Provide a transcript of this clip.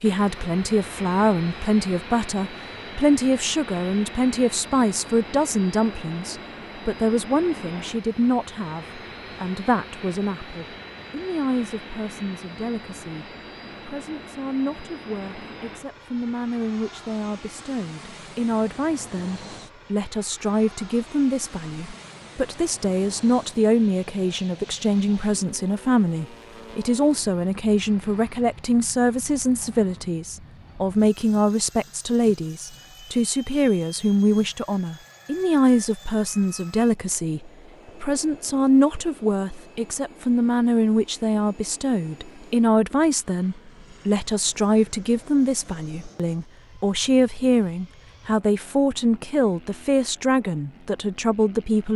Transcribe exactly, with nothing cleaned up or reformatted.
He had plenty of flour and plenty of butter, plenty of sugar and plenty of spice for a dozen dumplings, but there was one thing she did not have, and that was an apple. In the eyes of persons of delicacy, presents are not of worth except from the manner in which they are bestowed. In our advice, then, let us strive to give them this value. But this day is not the only occasion of exchanging presents in a family. It is also an occasion for recollecting services and civilities, of making our respects to ladies, to superiors whom we wish to honour. In the eyes of persons of delicacy, presents are not of worth except from the manner in which they are bestowed. In our advice, then, let us strive to give them this value, or she of hearing how they fought and killed the fierce dragon that had troubled the people